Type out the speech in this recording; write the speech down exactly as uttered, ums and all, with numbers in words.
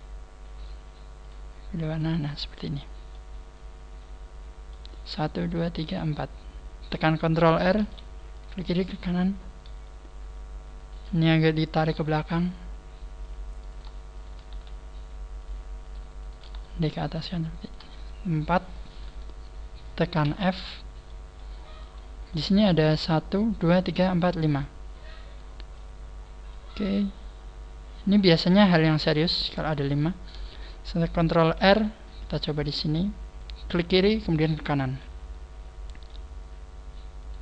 Berwarna, nah seperti ini. Satu, dua, tiga, empat. Tekan Ctrl R, klik kiri, ke kanan. Ini agak ditarik ke belakang. Di ke atasnya empat. Tekan F. Di sini ada satu, dua, tiga, empat, lima. Oke. Ini biasanya hal yang serius kalau ada lima. Setelah Ctrl R, kita coba di sini. Klik kiri kemudian ke kanan.